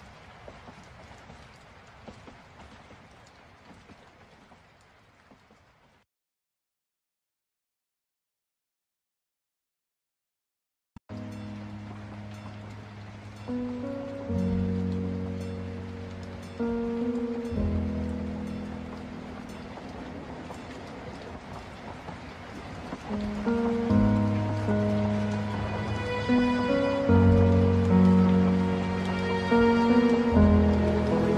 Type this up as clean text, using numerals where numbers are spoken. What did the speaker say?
(no speech)